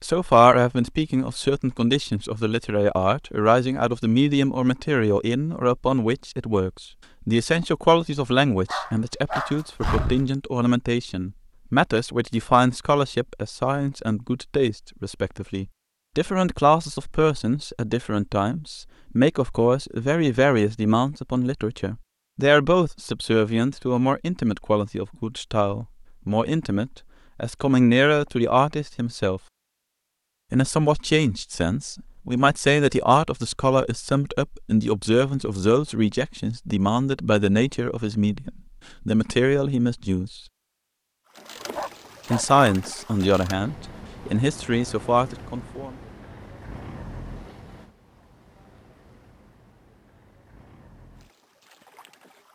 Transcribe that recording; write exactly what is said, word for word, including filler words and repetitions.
So far I have been speaking of certain conditions of the literary art arising out of the medium or material in or upon which it works, the essential qualities of language and its aptitude for contingent ornamentation, matters which define scholarship as science and good taste, respectively. Different classes of persons, at different times, make of course very various demands upon literature. They are both subservient to a more intimate quality of good style, more intimate, as coming nearer to the artist himself. In a somewhat changed sense, we might say that the art of the scholar is summed up in the observance of those rejections demanded by the nature of his medium, the material he must use. In science, on the other hand, in history so far as it conforms